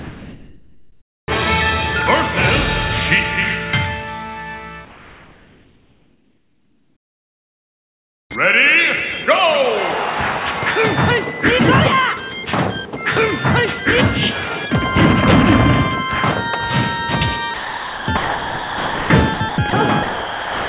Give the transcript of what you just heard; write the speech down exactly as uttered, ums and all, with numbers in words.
(no speech)